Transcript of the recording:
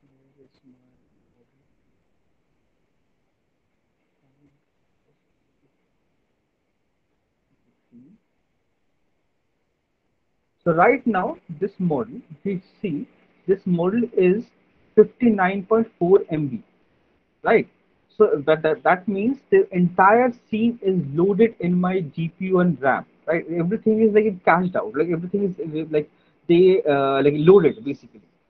Where is my body? So right now this model, we see this model is 59.4 MB, right? So that means the entire scene is loaded in my GPU and RAM, right? Everything is like cached out, like everything is like loaded basically.